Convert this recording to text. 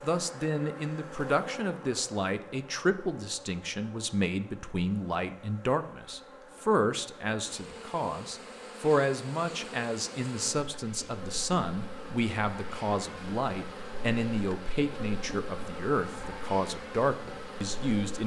Thus then, in the production of this light, a triple distinction was made between light and darkness. First, as to the cause, for as much as in the substance of the sun we have the cause of light, and in the opaque nature of the earth the cause of darkness, is used in